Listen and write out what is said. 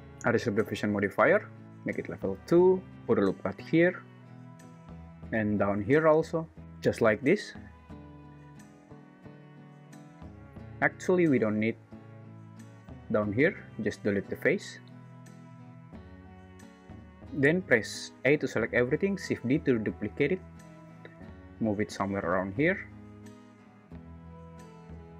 Ada subdivision modifier, make it level 2, put a loop cut here, and down here also, just like this. Actually, we don't need down here, just delete the face. Then press A to select everything, Shift D to duplicate it, move it somewhere around here.